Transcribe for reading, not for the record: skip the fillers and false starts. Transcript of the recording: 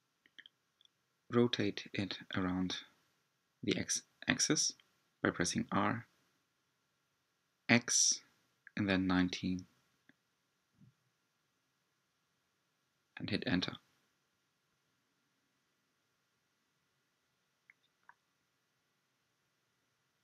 Rotate it around the x-axis by pressing R, X, and then 19, and hit Enter.